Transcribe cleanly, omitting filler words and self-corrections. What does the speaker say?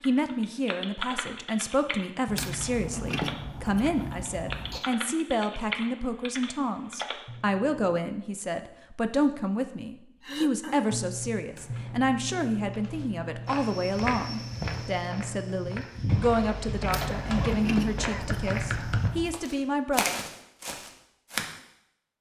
He met me here in the passage and spoke to me ever so seriously. "Come in," I said, "and see Belle packing the pokers and tongs." "I will go in," he said, "but don't come with me." He was ever so serious, and I'm sure he had been thinking of it all the way along. "Damn," said Lily, going up to the doctor and giving him her cheek to kiss. "He is to be my brother."